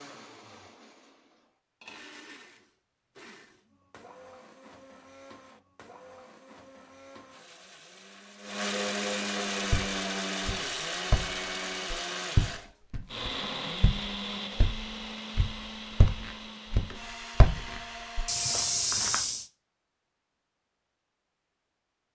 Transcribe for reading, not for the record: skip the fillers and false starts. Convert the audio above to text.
(no speech)